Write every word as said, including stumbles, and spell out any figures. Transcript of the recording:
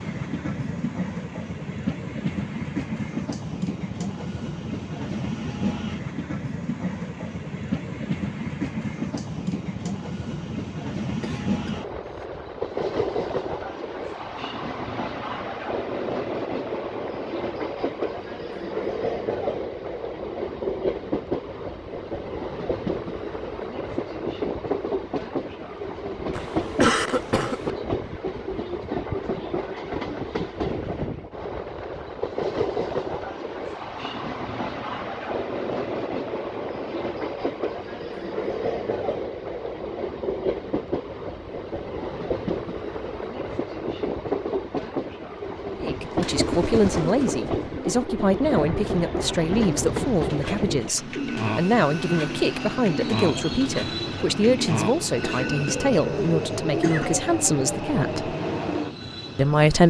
Which is corpulent and lazy, is occupied now in picking up the stray leaves that fall from the cabbages, and now in giving a kick behind at the gilt repeater, which the urchins have also tied to his tail in order to make him look as handsome as the cat. In my attempt